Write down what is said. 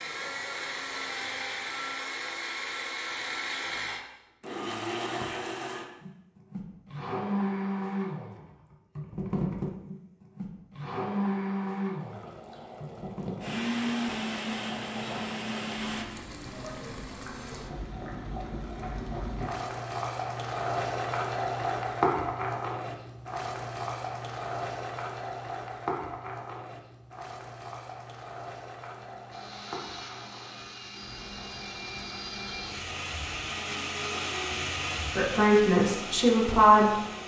But frankness, she replied,